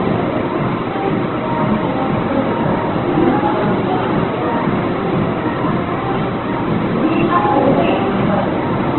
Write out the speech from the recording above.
(no speech)